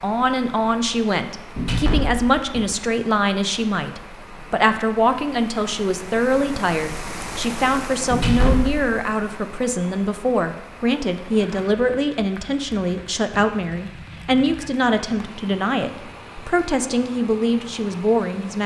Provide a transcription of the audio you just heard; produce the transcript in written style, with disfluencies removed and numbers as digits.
On and on she went, keeping as much in a straight line as she might. But after walking until she was thoroughly tired, she found herself no nearer out of her prison than before. Granted, he had deliberately and intentionally shut out Mary, and Mewks did not attempt to deny it, protesting he believed she was boring his